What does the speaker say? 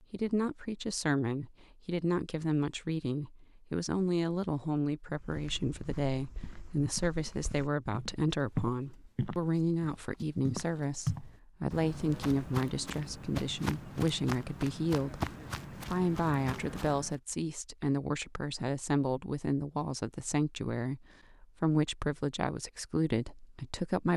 He did not preach a sermon. He did not give them much reading. It was only a little homely preparation for the day and the services they were about to enter upon. Were ringing out for evening service. I lay thinking of my distressed condition, wishing I could be healed. By and by, after the bells had ceased and the worshippers had assembled within the walls of the sanctuary, from which privilege I was excluded, I took up my